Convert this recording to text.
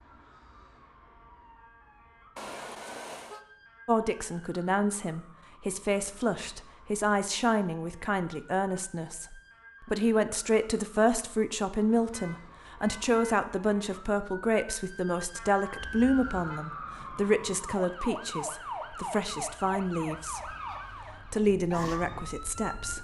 Before Dixon could announce him, his face flushed, his eyes shining with kindly earnestness. But he went straight to the first fruit shop in Milton, and chose out the bunch of purple grapes with the most delicate bloom upon them, the richest coloured peaches, the freshest vine leaves. To lead in all the requisite steps,